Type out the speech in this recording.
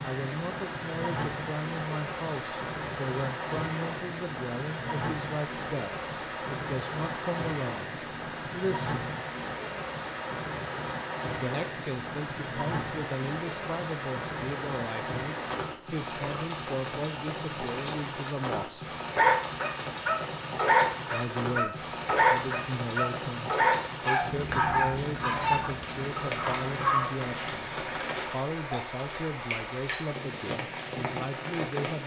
Al remoto carriage of Daniel my house, there went crying over the dwelling of his wife dead. It does not come around. Listen. The next instant he punched with an indescribable speed or lightness, his head and forepaws disappearing into the moss. By the way, added in a low tone, take care to tolerate the cottage silt of violence in the action. Following the southward migration of the deer, and likely they have